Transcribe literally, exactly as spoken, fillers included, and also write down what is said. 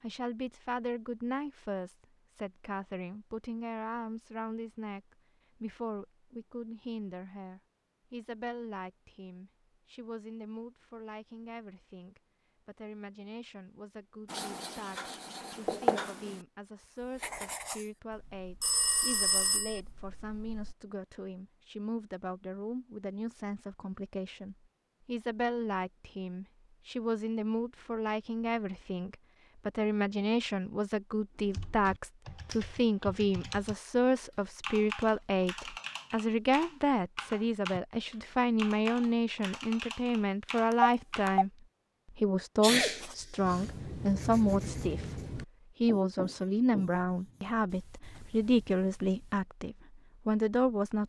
"I shall bid father good night first," said Catherine, putting her arms round his neck before we could hinder her. Isabel liked him. She was in the mood for liking everything, but her imagination was a good deal touched to think of him as a source of spiritual aid. Isabel delayed for some minutes to go to him. She moved about the room with a new sense of complication. Isabel liked him. She was in the mood for liking everything, but her imagination was a good deal taxed to think of him as a source of spiritual aid. "As regards that," said Isabel, "I should find in my own nation entertainment for a lifetime." He was tall, strong, and somewhat stiff. He was also lean and brown, a habit ridiculously active. When the door was not